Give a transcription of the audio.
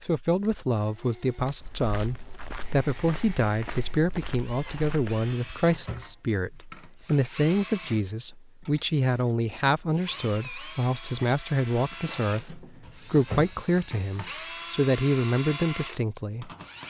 So filled with love was the Apostle John that before he died his spirit became altogether one with Christ's Spirit, and the sayings of Jesus, which he had only half understood whilst his Master had walked this earth, grew quite clear to him, so that he remembered them distinctly.